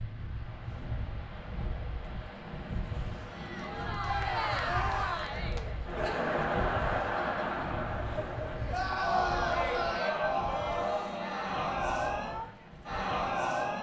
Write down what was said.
(no speech)